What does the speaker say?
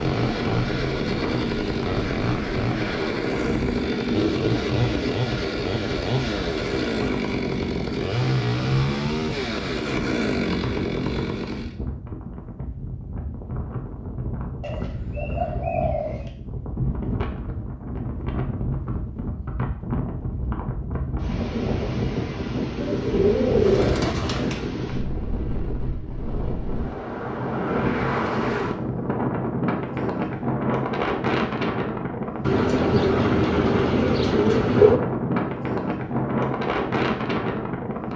(no speech)